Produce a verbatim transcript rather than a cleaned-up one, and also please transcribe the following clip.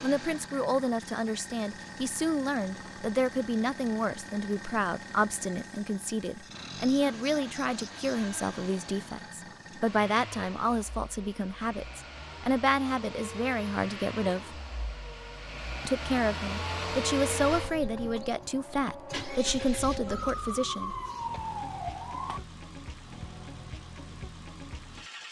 When the prince grew old enough to understand, he soon learned that there could be nothing worse than to be proud, obstinate, and conceited, and he had really tried to cure himself of these defects. But by that time, all his faults had become habits, and a bad habit is very hard to get rid of. Took care of him, but she was so afraid that he would get too fat that she consulted the court physician.